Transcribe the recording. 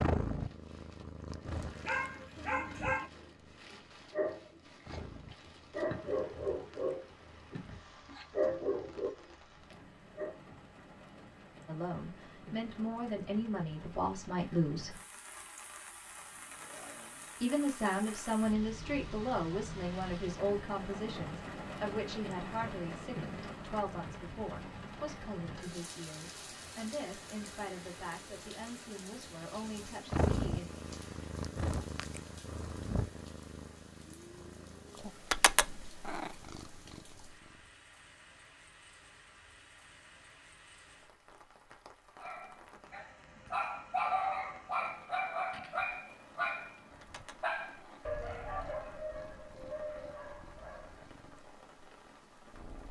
Alone meant more than any money the boss might lose. Even the sound of someone in the street below whistling one of his old compositions, of which he had heartily sickened 12 months before, was coming to his ears, and this in spite of the fact that the unseen whistler only touched the key.